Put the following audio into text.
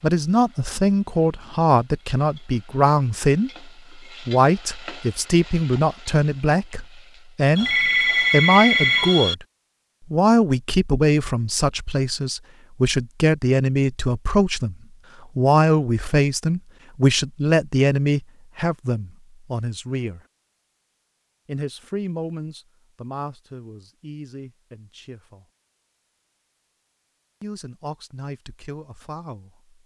But is not a thing called hard that cannot be ground thin? White, if steeping will not turn it black? And am I a gourd? While we keep away from such places, we should get the enemy to approach them. While we face them, we should let the enemy have them on his rear. In his free moments, the master was easy and cheerful. Use an ox knife to kill a fowl.